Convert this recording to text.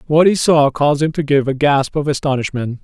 What he saw caused him to give a gasp of astonishment.